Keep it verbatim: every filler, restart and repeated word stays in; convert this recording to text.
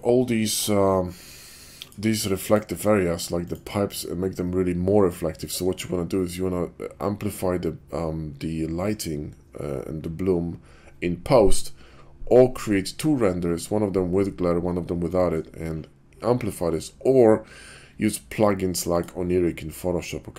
all these um, these reflective areas, like the pipes, and make them really more reflective. So what you want to do is you want to amplify the um, the lighting uh, and the bloom in post, or create two renders, one of them with glare, one of them without it, and amplify this, or use plugins like Onyric in Photoshop. Okay.